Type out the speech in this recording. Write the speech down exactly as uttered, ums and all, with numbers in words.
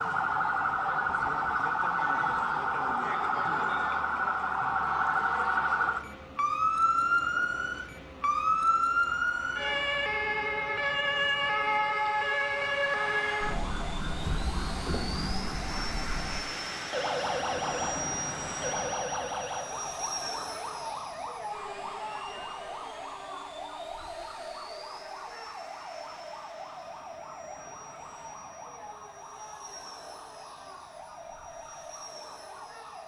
(no speech)